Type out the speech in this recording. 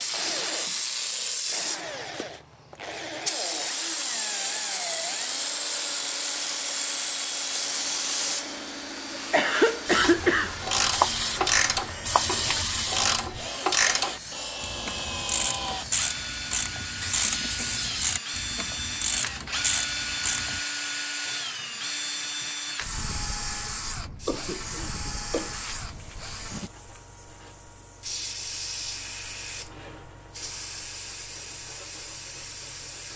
(no speech)